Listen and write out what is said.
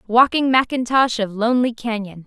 Walking Macintosh of Lonely Canyon.